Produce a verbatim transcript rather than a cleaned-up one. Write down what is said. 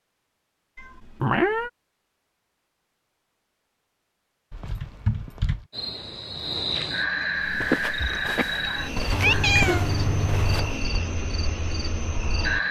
(no speech)